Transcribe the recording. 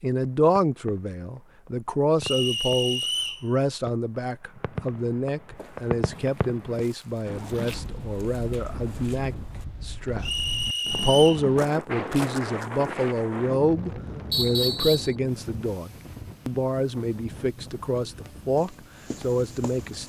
In a dog travail, the cross of the poles rests on the back of the neck and is kept in place by a breast, or rather a neck strap. The poles are wrapped with pieces of buffalo robe where they press against the dog. Bars may be fixed across the fork so as to make a